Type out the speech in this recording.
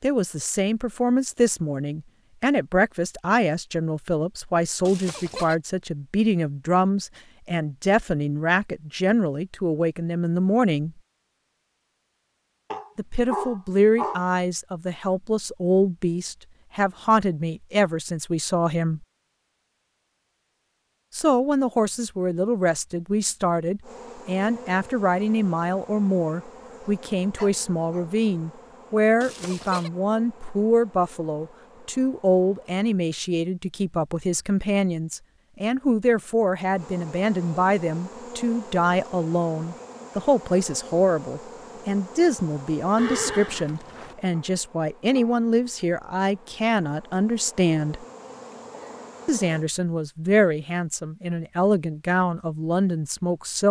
There was the same performance this morning, and at breakfast I asked General Phillips why soldiers required such a beating of drums and deafening racket generally to awaken them in the morning. The pitiful, bleary eyes of the helpless old beast have haunted me ever since we saw him. So when the horses were a little rested, we started, and after riding a mile or more, we came to a small ravine, where we found one poor buffalo, too old and emaciated to keep up with his companions, and who therefore had been abandoned by them to die alone. The whole place is horrible, and dismal beyond description, and just why anyone lives here I cannot understand. Mrs. Anderson was very handsome in an elegant gown of London smoked silk.